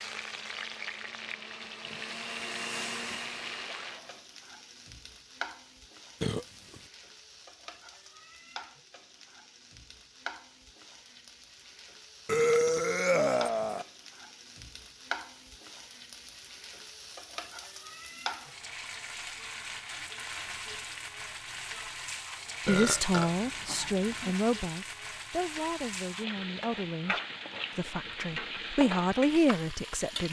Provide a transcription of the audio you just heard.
He was tall, straight and robust, though rather verging on the elderly. The factory. We hardly hear it except in